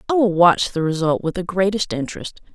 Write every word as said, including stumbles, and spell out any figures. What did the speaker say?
I will watch the result with the greatest interest